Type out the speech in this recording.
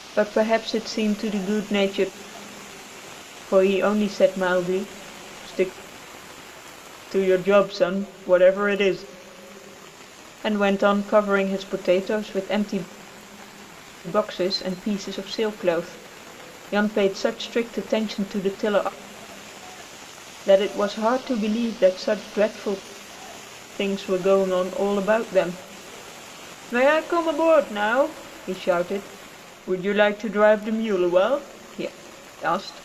but perhaps it seemed to the good-natured, for he only said mildly, "Stick to your job, son, whatever it is," and went on covering his potatoes with empty boxes and pieces of sailcloth. Jan paid such strict attention to the tiller that it was hard to believe that such dreadful things were going on all about them. "May I come aboard now?" he shouted. "Would you like to drive the mule a while?" he asked.